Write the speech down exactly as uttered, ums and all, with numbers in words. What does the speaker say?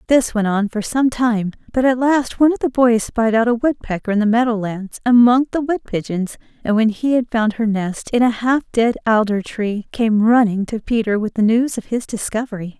This went on for some time, but at last one of the boys spied out a woodpecker in the meadowlands among the wood pigeons, and when he had found her nest in a half-dead alder tree, came running to Peter with the news of his discovery.